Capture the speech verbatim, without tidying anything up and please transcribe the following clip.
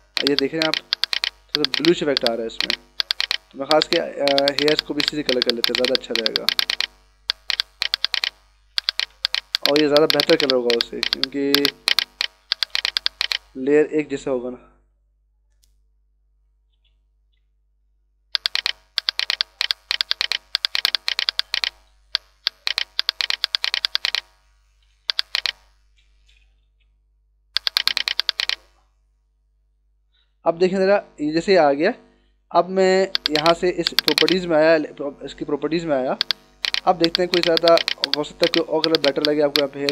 ये देख रहे हैं आप, तो ब्लू इफेक्ट आ रहा है इसमें। तो मैं खास के हेयर्स को भी इसी से कलर कर लेते हैं, ज़्यादा अच्छा रहेगा और ये ज़्यादा बेहतर कलर होगा उससे, क्योंकि लेयर एक जैसा होगा ना। अब देखें ज़रा, ये जैसे आ गया। अब मैं यहाँ से इस प्रॉपर्टीज़ में आया, इसकी प्रॉपर्टीज़ में आया। अब देखते हैं कोई ज़्यादा हो सकता है कोई और कलर बेटर लगे आपको यहाँ पे।